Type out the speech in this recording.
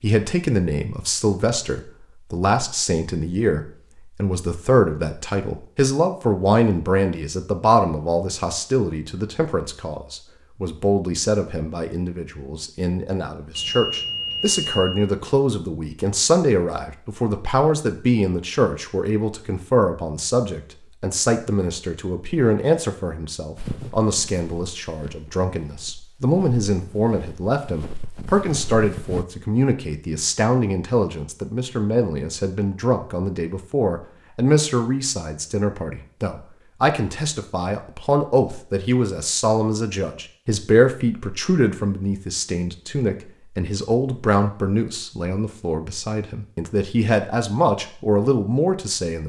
He had taken the name of Sylvester, the last saint in the year, and was the third of that title. His love for wine and brandy is at the bottom of all this hostility to the temperance cause, was boldly said of him by individuals in and out of his church. This occurred near the close of the week, and Sunday arrived before the powers that be in the church were able to confer upon the subject and cite the minister to appear and answer for himself on the scandalous charge of drunkenness. The moment his informant had left him, Perkins started forth to communicate the astounding intelligence that Mr. Manlius had been drunk on the day before at Mr. Reeside's dinner party. No, I can testify upon oath that he was as solemn as a judge. His bare feet protruded from beneath his stained tunic, and his old brown burnous lay on the floor beside him, and that he had as much or a little more to say in the